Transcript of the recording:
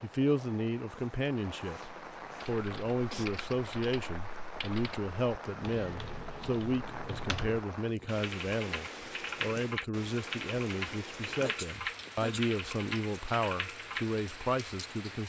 He feels the need of companionship, for it is only through association and mutual help that men, so weak as compared with many kinds of animals, are able to resist the enemies which beset them. The idea of some evil power to raise prices to the